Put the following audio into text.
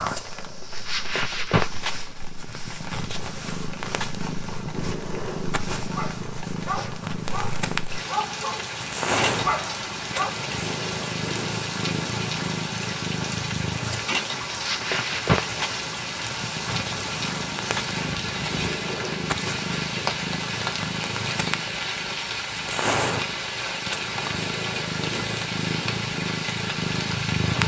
(no speech)